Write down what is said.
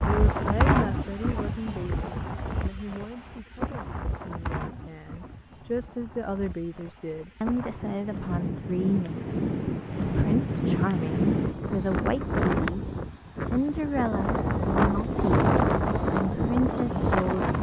The very method wasn't bathing, and he wanted to be covered with the clean white sand, just as the other bathers did. Finally decided upon 3 names: Prince Charming for the White Kitty, Cinderella for the Maltese, and Princess Rose